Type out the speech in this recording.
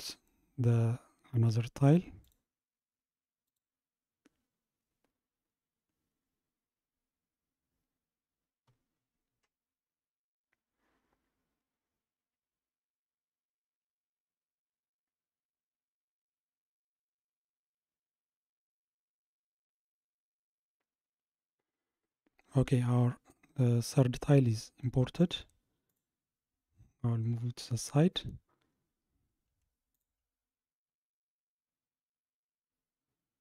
insert another tile. Okay, our third tile is imported. I'll move it to the side.